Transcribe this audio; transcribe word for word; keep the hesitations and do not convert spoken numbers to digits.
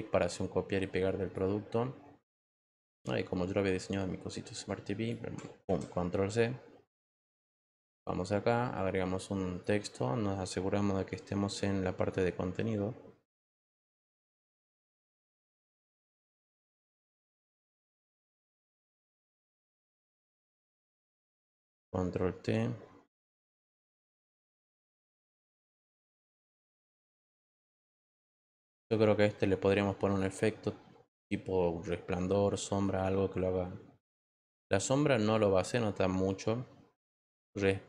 para hacer un copiar y pegar del producto. Y como yo lo había diseñado en mi cosito Smart T V, pum, control C. Vamos acá, agregamos un texto, nos aseguramos de que estemos en la parte de contenido. Control T. Yo creo que a este le podríamos poner un efecto tipo resplandor, sombra, algo que lo haga. La sombra no lo va a hacer, no está mucho.